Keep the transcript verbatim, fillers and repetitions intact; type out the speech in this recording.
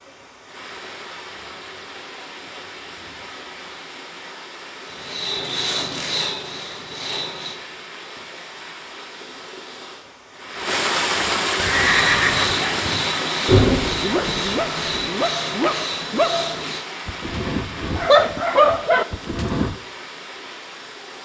(no speech)